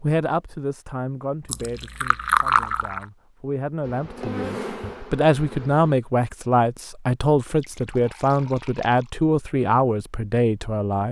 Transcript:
We had up to this time gone to bed as soon as the sun went down, for we had no lamp to use. But as we could now make wax lights, I told Fritz that we had found what would add 2 or 3 hours per day to our lives.